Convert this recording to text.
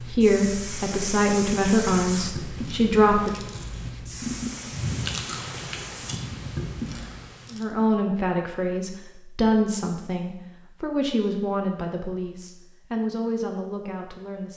Here, at the site which met her arms, she dropped her own emphatic phrase, "done something," for which he was wanted by the police, and was always on the look out to learn the